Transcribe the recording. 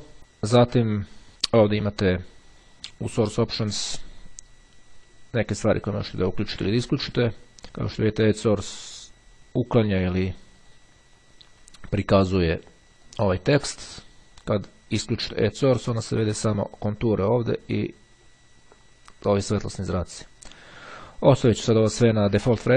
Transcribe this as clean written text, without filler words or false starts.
Zatim ovdje imate u Source Options neke stvari koje možete da uključite ili isključite. Kao što vidite, Edge Source uklanja ili prikazuje ovaj tekst. Kad isključite Edge Source, onda se vide samo konture ovdje i ovi svetlosni zraci. Ostavit ću sad ovo sve na default